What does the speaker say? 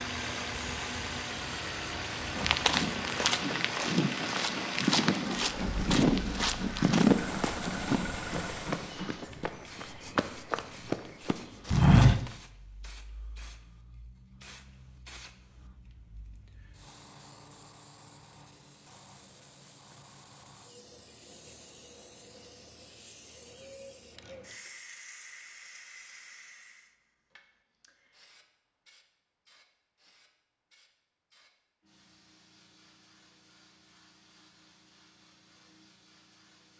(no speech)